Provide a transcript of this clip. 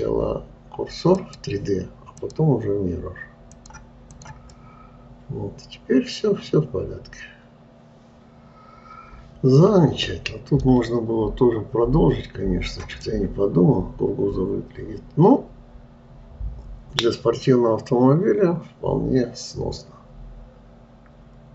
Сначала курсор в 3D, а потом уже Mirror. Вот, теперь все в порядке. Замечательно. Тут можно было тоже продолжить, конечно. Что-то я не подумал, как Гуза выглядит. Но для спортивного автомобиля вполне сносно.